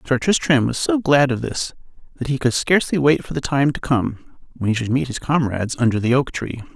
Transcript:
Sir Tristram was so glad of this that he could scarcely wait for the time to come when he should meet his comrades under the oak tree.